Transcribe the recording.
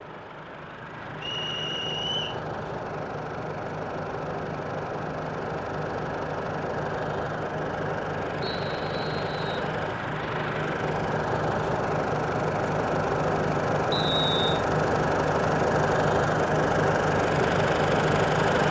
(no speech)